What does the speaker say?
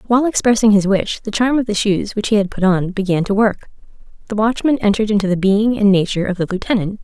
While expressing his wish, the charm of the shoes which he had put on began to work. The watchman entered into the being and nature of the lieutenant,